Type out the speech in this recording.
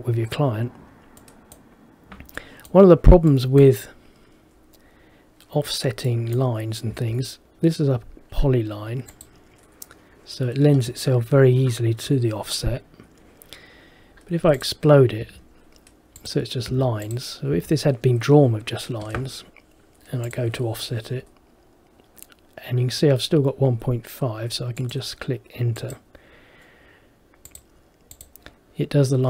with your client. One of the problems with offsetting lines and things, this is a polyline, so it lends itself very easily to the offset. But if I explode it, so it's just lines, so if this had been drawn with just lines and I go to offset it, and you can see I've still got 1.5, so I can just click enter. It does the line